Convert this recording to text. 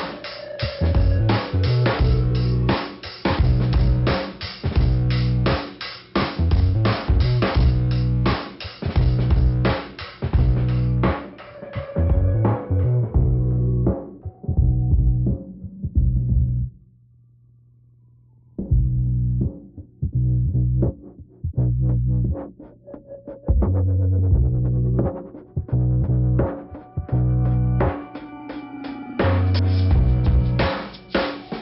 (no speech)